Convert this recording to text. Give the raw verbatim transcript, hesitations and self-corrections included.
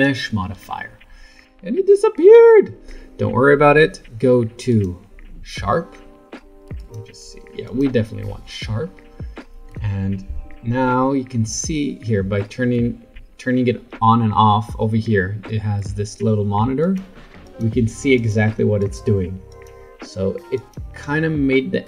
mesh modifier. And it disappeared. Don't worry about it. Go to sharp. Just see. Yeah, we definitely want sharp. And now you can see here by turning turning it on and off over here, it has this little monitor. We can see exactly what it's doing. So it kind of made the